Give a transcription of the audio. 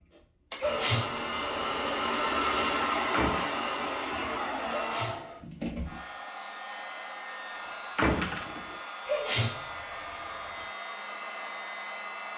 (no speech)